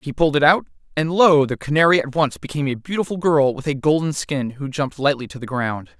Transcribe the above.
He pulled it out, and lo, the canary at once became a beautiful girl with a golden skin who jumped lightly to the ground.